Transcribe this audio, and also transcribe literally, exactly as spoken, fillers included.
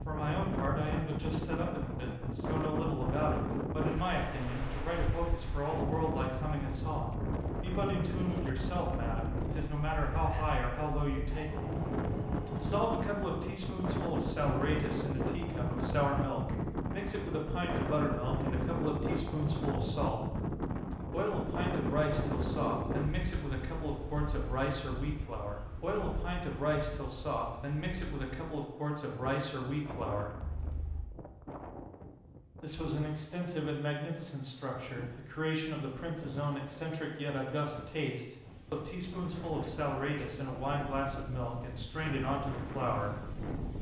For my own part, I am but just set up in the business, so know little about it. But in my opinion, to write a book is for all the world like humming a song. Be but in tune with yourself, madam. 'Tis no matter how high or how low you take it. Dissolve a couple of teaspoonsful of saleratus in a teacup of sour milk. Mix it with a pint of buttermilk and a couple of teaspoonsful of salt. Boil a pint of rice till soft, then mix it with a couple of quarts of rice or wheat flour. Boil a pint of rice till soft, then mix it with a couple of quarts of rice or wheat flour. This was an extensive and magnificent structure, the creation of the prince's own eccentric yet august taste. A teaspoonful of saleratus in a wine glass of milk and strained it onto the flour.